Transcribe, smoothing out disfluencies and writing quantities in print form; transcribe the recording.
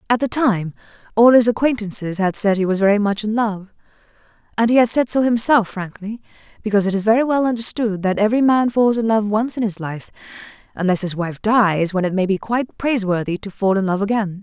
At the time, all his acquaintances had said he was very much in love, and he had said so himself frankly, because it is very well understood that every man falls in love once in his life, unless his wife dies, when it may be quite praiseworthy to fall in love again.